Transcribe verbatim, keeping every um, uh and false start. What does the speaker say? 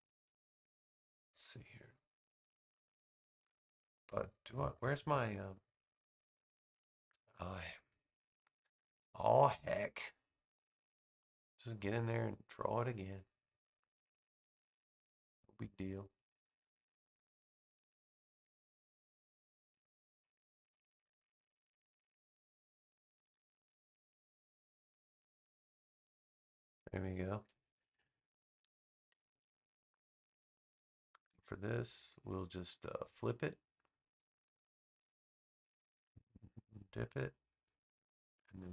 Let's see here. But do I, where's my, um, oh, oh, heck. Just get in there and draw it again. No big deal. There we go. For this, we'll just uh, flip it, dip it, and then